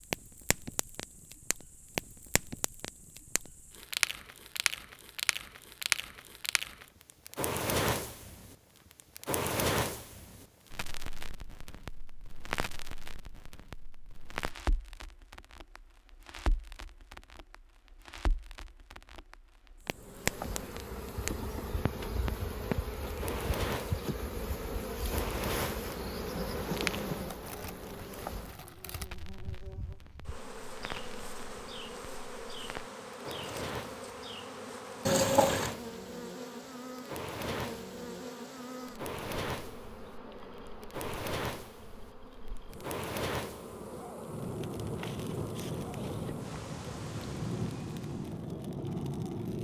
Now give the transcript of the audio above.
(no speech)